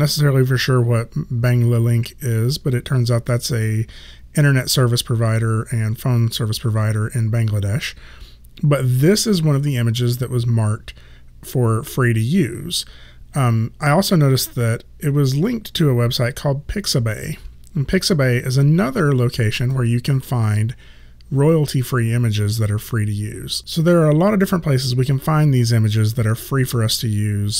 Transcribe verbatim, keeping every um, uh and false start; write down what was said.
necessarily for sure what Banglalink is, but it turns out that's a internet service provider and phone service provider in Bangladesh. But this is one of the images that was marked for free to use. Um, I also noticed that it was linked to a website called Pixabay. And Pixabay is another location where you can find royalty-free images that are free to use. So there are a lot of different places we can find these images that are free for us to use